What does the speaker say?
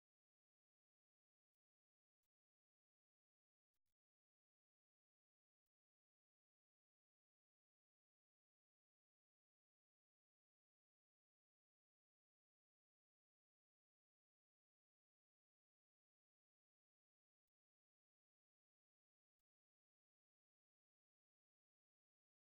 (no speech)